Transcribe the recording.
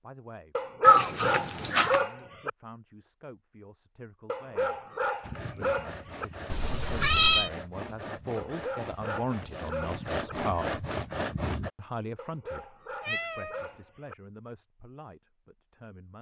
By the way, I found you scope for your satirical vein. Vein was, as before, altogether unwarranted on Nostromo's part. Highly affronted, and expressed his displeasure in the most polite but determined manner.